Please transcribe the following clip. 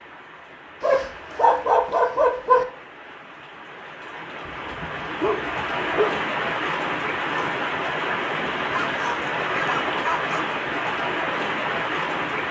(no speech)